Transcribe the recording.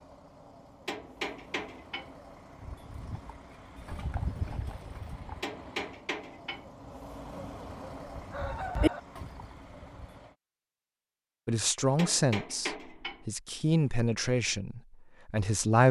With his strong sense, his keen penetration, and his lively